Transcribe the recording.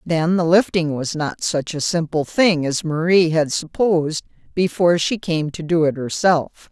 Then the lifting was not such a simple thing as Marie had supposed before she came to do it herself.